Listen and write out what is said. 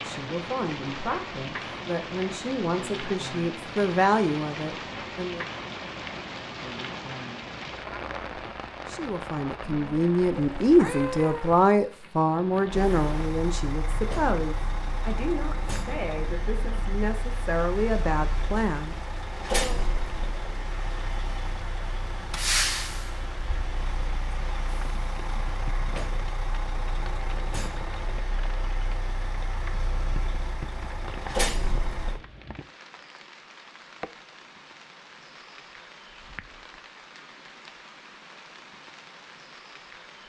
She will find in practice that when she once appreciates the value of it, and she will find it convenient and easy to apply it far more generally than she would suppose. I do not say that this is necessarily a bad plan.